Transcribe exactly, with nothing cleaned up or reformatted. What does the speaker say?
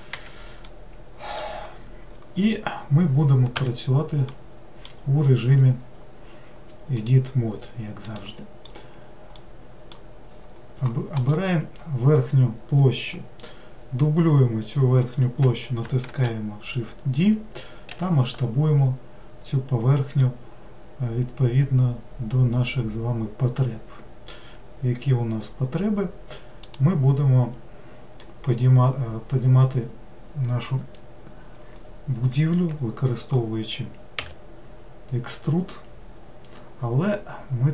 І ми будемо працювати у режимі Edit Mode, як завжди. Обираємо верхню площу. Дублюємо цю верхню площу, натискаємо Shift-D та масштабуємо цю поверхню відповідно до наших з вами потреб. Які у нас потреби? Ми будемо піднімати нашу будівлю, використовуючи екструд, але ми